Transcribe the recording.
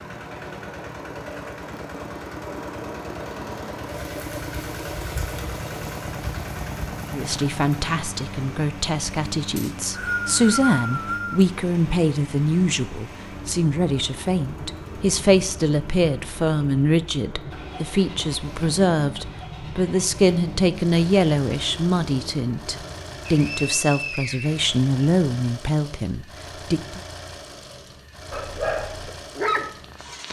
Seriously fantastic and grotesque attitudes. Suzanne, weaker and paler than usual, seemed ready to faint. His face still appeared firm and rigid. The features were preserved, but the skin had taken a yellowish, muddy tint. Instinct of self-preservation alone impelled him.